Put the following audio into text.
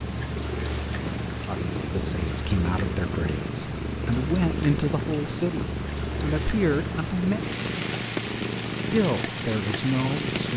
Bodies of the saints came out of their graves, and went into the holy city, and appeared unto many. Still there was no